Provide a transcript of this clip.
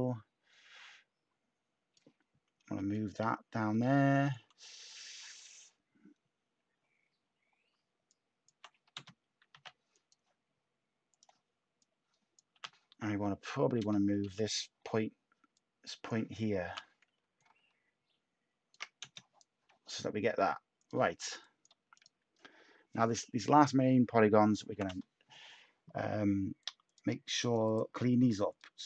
I'm going to move that down there. I probably want to move this point here, so that we get that right. Now these last main polygons, we're going to make sure clean these up.